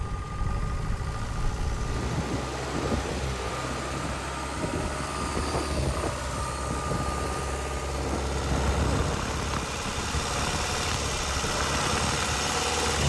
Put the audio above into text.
(no speech)